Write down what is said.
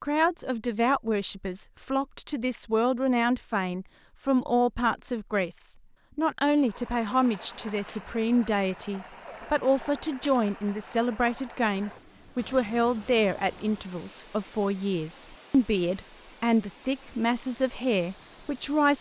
Crowds of devout worshippers flocked to this world-renowned fane from all parts of Greece, not only to pay homage to their supreme deity, but also to join in the celebrated games which were held there at intervals of 4 years. Beard and the thick masses of hair which rise